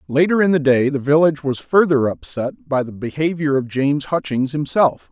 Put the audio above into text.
Later in the day, the village was further upset by the behavior of James Hutchings himself.